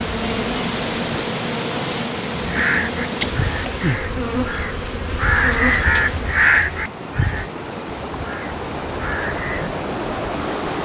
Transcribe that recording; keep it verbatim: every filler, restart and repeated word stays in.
(no speech)